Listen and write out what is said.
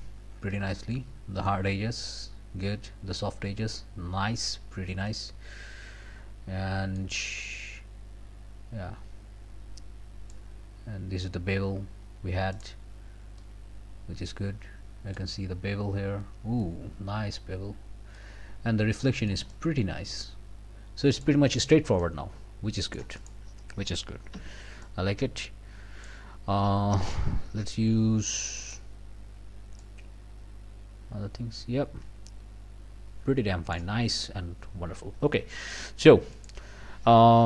pretty nicely. The hard edges good, the soft edges nice, pretty nice. And yeah, and this is the bevel we had, which is good. I can see the bevel here. Ooh, nice bevel, and the reflection is pretty nice. So it's pretty much straightforward now, which is good, I like it. Let's use other things. Yep, pretty damn fine, nice and wonderful. Okay, so